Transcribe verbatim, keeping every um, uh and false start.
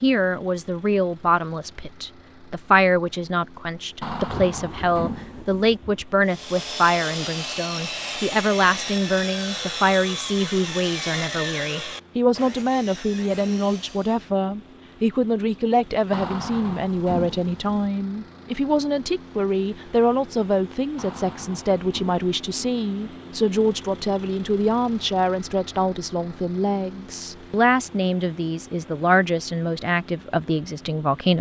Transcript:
Here was the real bottomless pit, the fire which is not quenched, the place of hell, the lake which burneth with fire and brimstone, the everlasting burning, the fiery sea whose waves are never weary. He was not a man of whom he had any knowledge whatever. He could not recollect ever having seen him anywhere at any time. If he was an antiquary, there are lots of old things at Saxonsteade which he might wish to see. Sir George dropped heavily into the armchair and stretched out his long thin legs. The last named of these is the largest and most active of the existing volcanoes.